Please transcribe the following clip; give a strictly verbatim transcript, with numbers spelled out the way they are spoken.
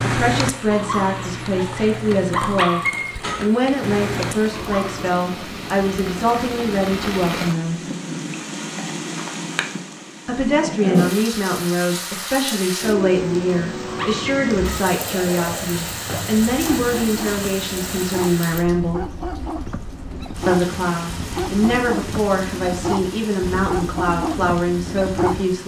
The precious bread sack was placed safely as a toy, and when at length the first flakes fell, I was exultingly ready to welcome them. A pedestrian on these mountain roads, especially so late in the year, is sure to excite curiosity, and many wordy interrogations concerning my ramble. On the cloud, and never before have I seen even a mountain cloud flowering so profusely.